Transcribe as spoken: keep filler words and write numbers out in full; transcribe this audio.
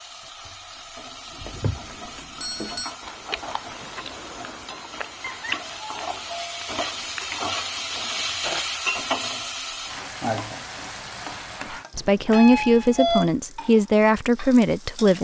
By killing a few of his opponents, he is thereafter permitted to live